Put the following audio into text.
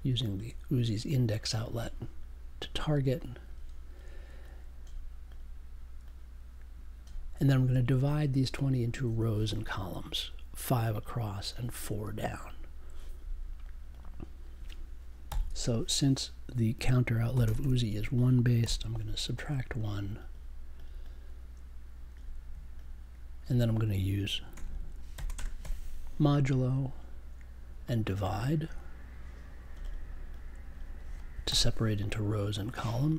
using the Uzi's index outlet to target. And then I'm going to divide these 20 into rows and columns, 5 across and 4 down. So since the counter outlet of Uzi is 1 based, I'm going to subtract 1. And then I'm going to use modulo and divide to separate into rows and columns.